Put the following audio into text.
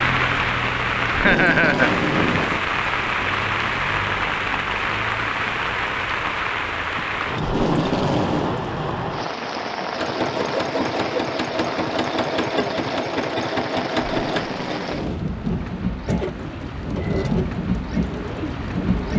(no speech)